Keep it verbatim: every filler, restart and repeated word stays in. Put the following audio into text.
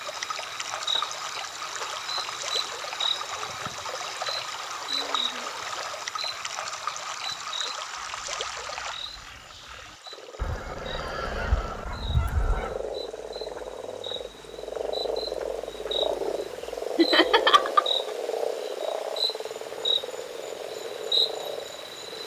(no speech)